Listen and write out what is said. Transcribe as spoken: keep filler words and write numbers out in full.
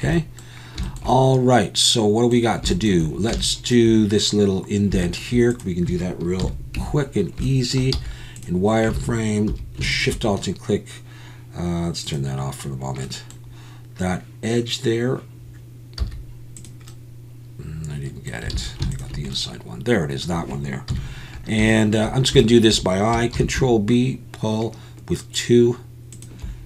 Okay. All right. So what do we got to do? Let's do this little indent here. We can do that real quick and easy in wireframe. Shift Alt and click. Uh, let's turn that off for the moment. That edge there. I didn't get it. I got the inside one. There it is. That one there. And uh, I'm just going to do this by eye. Control B, pull with two.